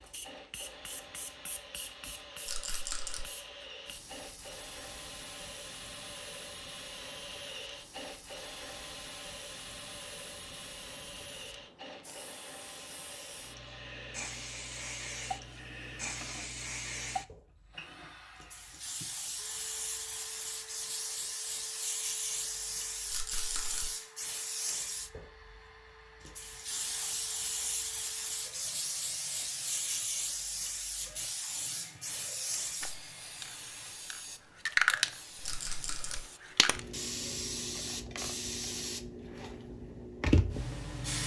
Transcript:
(no speech)